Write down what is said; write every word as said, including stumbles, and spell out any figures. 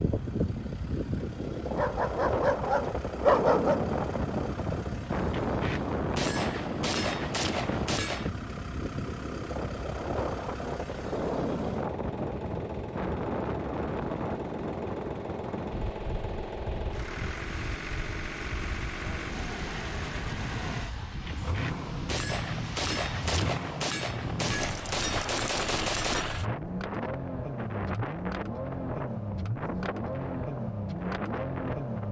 (no speech)